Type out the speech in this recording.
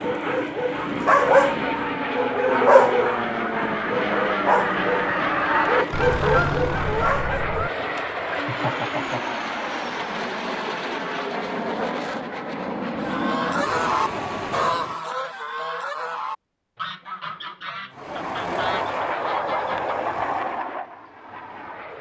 (no speech)